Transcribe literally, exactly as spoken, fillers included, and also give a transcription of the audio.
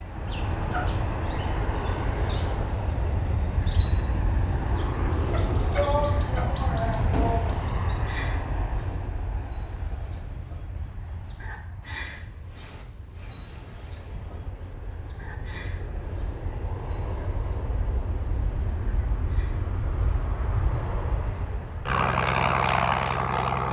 (no speech)